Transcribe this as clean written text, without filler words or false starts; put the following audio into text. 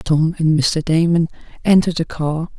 Tom and Mr. Damon enter the car